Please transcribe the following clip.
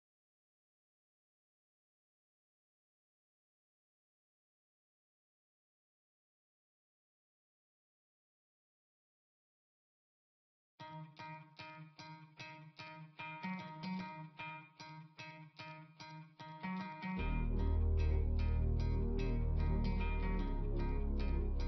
(no speech)